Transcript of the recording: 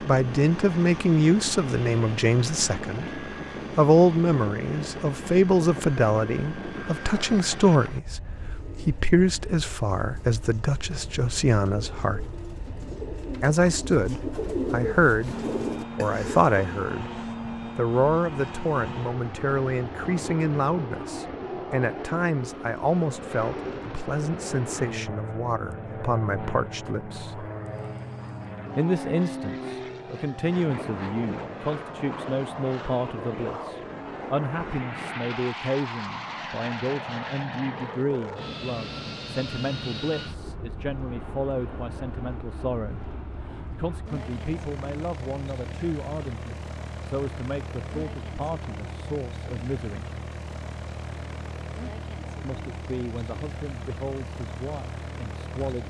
by dint of making use of the name of James II, of old memories, of fables of fidelity, of touching stories, he pierced as far as the Duchess Josiana's heart. As I stood, I heard, or I thought I heard, the roar of the torrent momentarily increasing in loudness, and at times I almost felt the pleasant sensation of water upon my parched lips. In this instance, a continuance of the union constitutes no small part of the bliss. Unhappiness may be occasioned by indulging an undue degree of love. Sentimental bliss is generally followed by sentimental sorrow. Consequently, people may love one another too ardently, so as to make the thought of parting a source of misery. Must it be when the husband beholds his wife in squalid